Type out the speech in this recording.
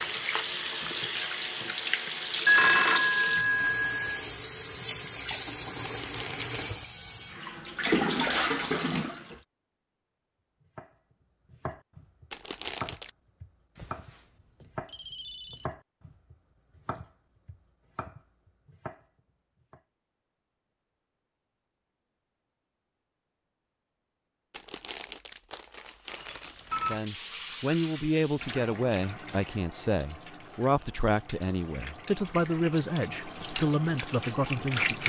Then, when you will be able to get away, I can't say. We're off the track to anywhere. Sitteth by the river's edge, to lament the forgotten things.